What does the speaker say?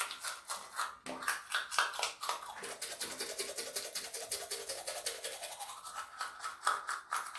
(no speech)